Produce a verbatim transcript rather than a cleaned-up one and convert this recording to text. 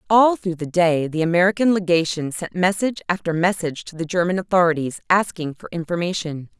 All through the day, the American legation sent message after message to the German authorities asking for information.